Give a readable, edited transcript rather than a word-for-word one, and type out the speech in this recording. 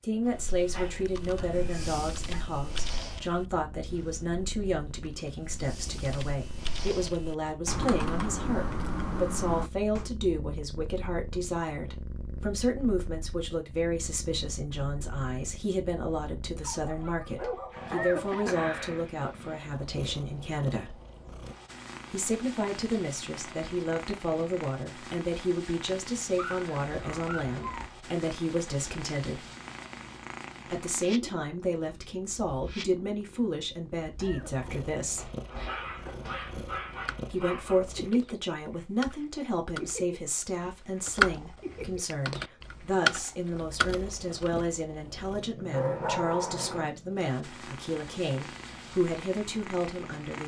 Seeing that slaves were treated no better than dogs and hogs, John thought that he was none too young to be taking steps to get away. It was when the lad was playing on his harp, but Saul failed to do what his wicked heart desired. From certain movements which looked very suspicious in John's eyes, he had been allotted to the southern market. He therefore resolved to look out for a habitation in Canada. He signified to the mistress that he loved to follow the water, and that he would be just as safe on water as on land, and that he was discontented. At the same time, they left King Saul, who did many foolish and bad deeds after this. He went forth to meet the giant with nothing to help him save his staff and sling concerned. Thus, in the most earnest as well as in an intelligent manner, Charles describes the man, Aquila Cain, who had hitherto held him under the